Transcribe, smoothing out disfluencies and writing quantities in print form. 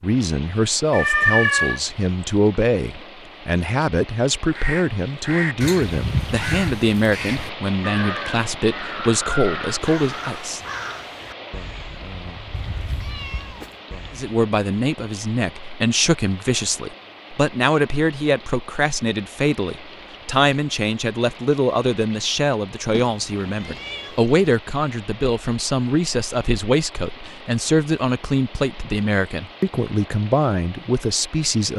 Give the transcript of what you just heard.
Reason herself counsels him to obey, and habit has prepared him to endure them. The hand of the American, when Lanyard clasped it, was cold as ice. As it were by the nape of his neck, and shook him viciously. But now it appeared he had procrastinated fatally. Time and change had left little other than the shell of the Troyens he remembered. A waiter conjured the bill from some recess of his waistcoat, and served it on a clean plate to the American. Frequently combined with a species